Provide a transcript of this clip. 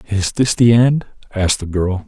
"Is this the end?" asked the girl.